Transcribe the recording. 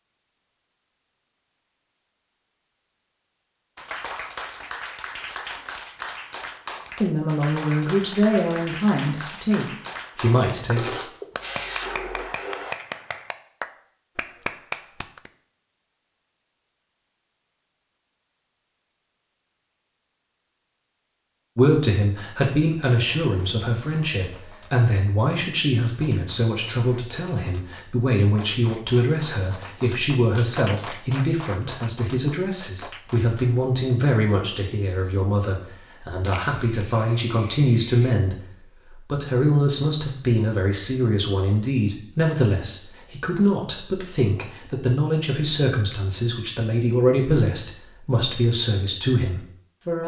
Them along the road which they are inclined to take. You might take... Word to him had been an assurance of her friendship, and then why should she have been at so much trouble to tell him the way in which he ought to address her, if she were herself indifferent as to his addresses? We have been wanting very much to hear of your mother, and are happy to find she continues to mend. But her illness must have been a very serious one indeed. Nevertheless, he could not but think that the knowledge of his circumstances which the lady already possessed must be of service to him. For